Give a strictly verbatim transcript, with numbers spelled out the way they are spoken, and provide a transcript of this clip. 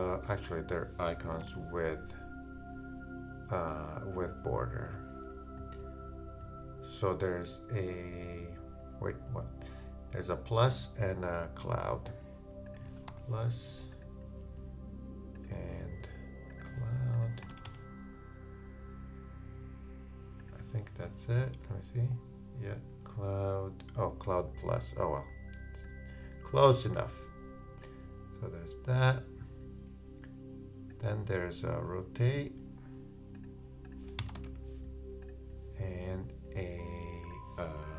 Uh, actually, they're icons with uh, with border. So there's a wait, what? There's a plus and a cloud. Plus and cloud. I think that's it. Let me see. Yeah, cloud. Oh, cloud plus. Oh well, it's close enough. So there's that. Then there's a rotate and a uh,